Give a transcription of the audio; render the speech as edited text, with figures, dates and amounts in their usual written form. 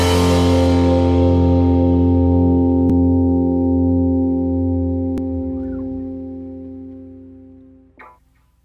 (no speech)